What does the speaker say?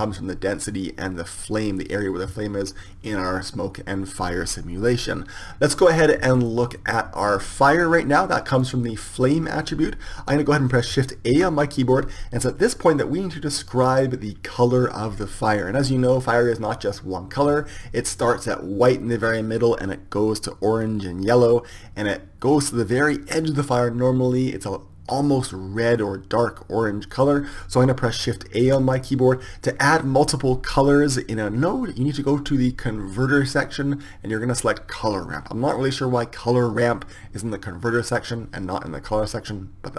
comes from the density and the flame, the area where the flame is in our smoke and fire simulation. Let's go ahead and look at our fire right now. That comes from the flame attribute. I'm going to go ahead and press Shift A on my keyboard, and it's at this point that we need to describe the color of the fire. And as you know, fire is not just one color. It starts at white in the very middle, and it goes to orange and yellow, and it goes to the very edge of the fire. Normally it's almost red or dark orange color. So I'm going to press Shift A on my keyboard. To add multiple colors in a node, you need to go to the converter section and you're going to select color ramp. I'm not really sure why color ramp is in the converter section and not in the color section, but